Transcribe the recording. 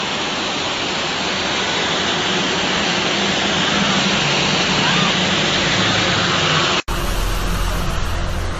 (no speech)